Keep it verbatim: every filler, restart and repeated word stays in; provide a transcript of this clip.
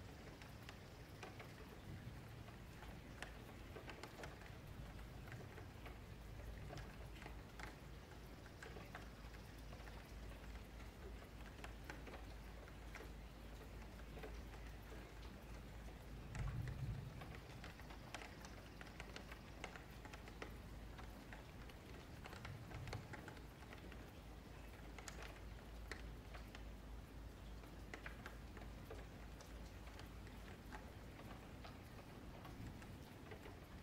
(no speech)